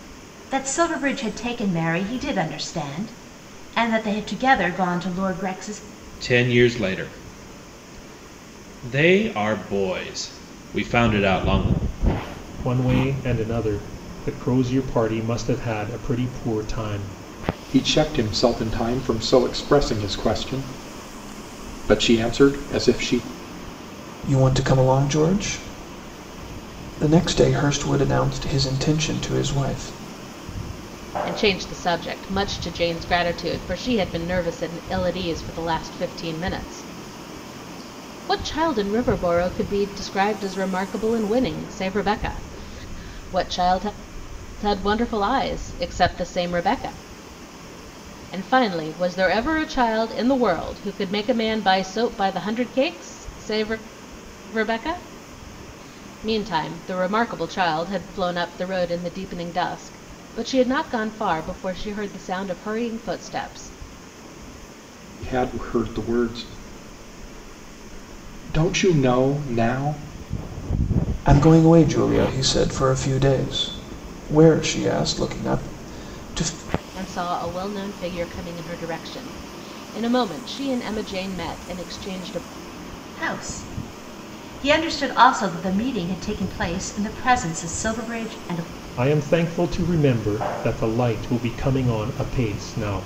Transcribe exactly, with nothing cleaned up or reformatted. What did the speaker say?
That Silverbridge had taken Mary he did understand, and that they had together gone to Lord Grex's. Ten years later. They are boys. We found it out long ago. One way and another, the Crozier party must have had a pretty poor time. He checked himself in time from so expressing his question, but she answered as if she... You want to come along, George? The next day Hurstwood announced his intention to his wife. And changed the subject, much to Jane's gratitude, for she had been nervous and ill at ease for the last fifteen minutes. What child in Riverboro could be described as remarkable and winning, save Rebecca? What child ha- had wonderful eyes, except the same Rebecca? And finally, was there ever a child in the world who could make a man buy soap by the hundred cakes, save Re- Rebecca? Meantime, the remarkable child had flown up the road in the deepening dusk, but she had not gone far before she heard the sound of hurrying footsteps. He had heard the words. Don't you know now? I'm going away, Julia, he said, for a few days. Where? She asked, looking up. To f- and saw a well-known figure coming in her direction. In a moment, she and Emma Jane met and exchanged a house. He understood also that the meeting had taken place in the presence of Silverbridge and of... I am thankful to remember that the light will be coming on apace now.